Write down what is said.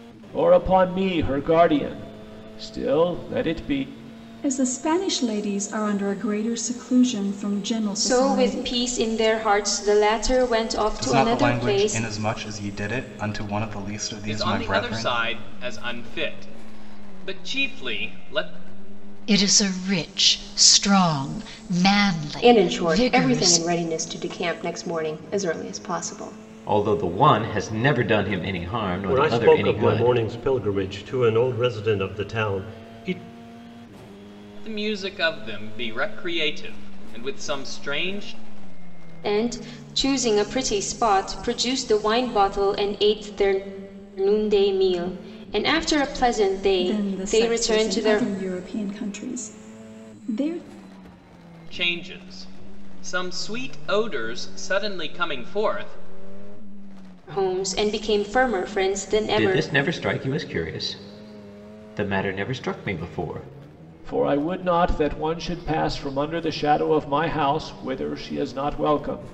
or upon me, her guardian. Still, let it be. As the Spanish ladies are under a greater seclusion from general society, so with peace in their hearts the latter went off to another place. Inasmuch as ye did it unto one of the least of these my brethren. It's on the other side as unfit, but chiefly It is a rich, strong, manly, and in short, everything in readiness to decamp next morning as early as possible. Although the one has never done him any harm, nor the other any good. When I spoke of my morning's pilgrimage to an old resident of the town, the music of them be recreative, and with some strange... And, choosing a pretty spot, produced the wine bottle and ate their noonday meal. And after a pleasant day, they returned to their European countries. Their changes, some sweet odors suddenly coming forth, homes, and became firmer friends than ever. Did this never strike you as curious? The matter never struck me before. For I would not that one should pass from under the shadow of my house, whither she is not welcome.